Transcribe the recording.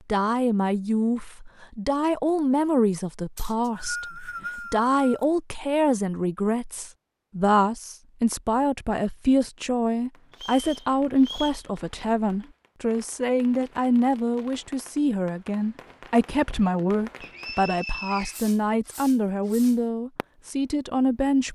Die, my youth, die all memories of the past, die all cares and regrets. Thus, inspired by a fierce joy, I set out in quest of a tavern, saying that I never wished to see her again. I kept my word, but I passed the nights under her window, seated on a bench